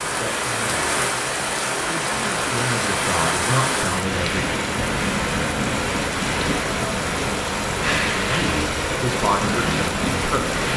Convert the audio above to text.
This bond is perfect.